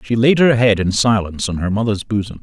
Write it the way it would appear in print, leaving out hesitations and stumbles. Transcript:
She laid her head in silence on her mother's bosom.